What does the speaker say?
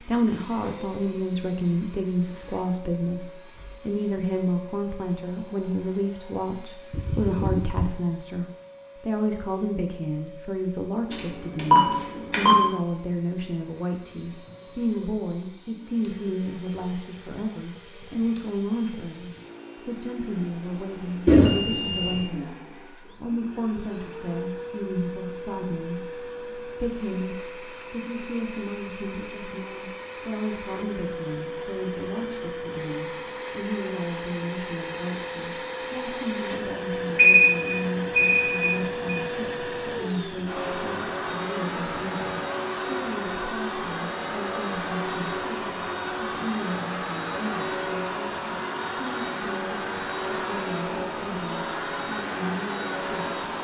Down at heart all Indians reckon digging's a squaw's business, and neither him nor Cornplanter, when he relieved watch, was a hard taskmaster. They always called him Big Hand, for he was a large-fisted man, and he was all of their notion of a white chief. Being a boy, it seemed to me it had lasted forever, and was going on forever. His gentlemen were waiting, but they didn't delay him. Only Cornplanter says, using his old side name, "Big Hand, did you see us among the timber just now?" They always called him Big Hand, for he was a large-fisted man, and he was all of their notion of a white chief. He asked me how to get into the boat when Indians brought through the night on the ship, saying if they wanted to eat, the women could feed them. Surely it is possible, all things must be true, that the Indians lived in abundance on the ocean. He must have been thinking that when they were first Indians, cats and men were killed.